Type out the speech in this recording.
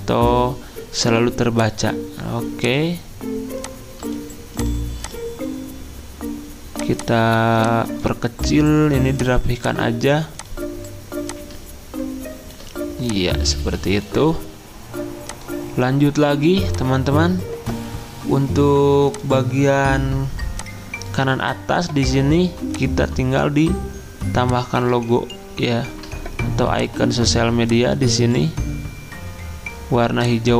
atau selalu terbaca. Oke. Kita perkecil, ini dirapikan aja. Iya, seperti itu. Lanjut lagi teman-teman. Untuk bagian kanan atas di sini kita tinggal ditambahkan logo ya, atau icon sosial media di sini warna hijau